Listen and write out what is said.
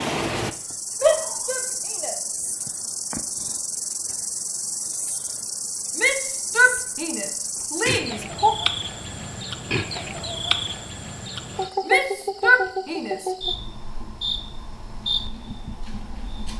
Mr. Penis, please. Mr. Penis.